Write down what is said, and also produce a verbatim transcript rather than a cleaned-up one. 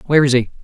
Where is he?